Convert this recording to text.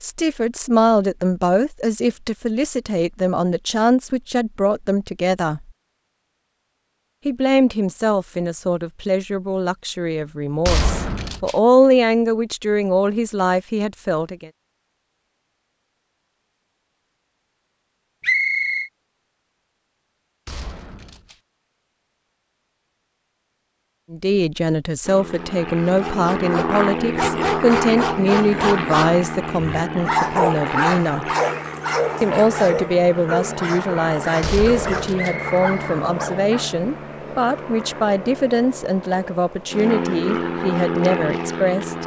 Stifford smiled at them both, as if to felicitate them on the chance which had brought them together. He blamed himself, in a sort of pleasurable luxury of remorse, for all the anger which during all his life he had felt against Indeed, Janet herself had taken no part in the politics, content merely to advise the combatants upon her demeanour. Him also to be able thus to utilise ideas which he had formed from observation, but which by diffidence and lack of opportunity he had never expressed,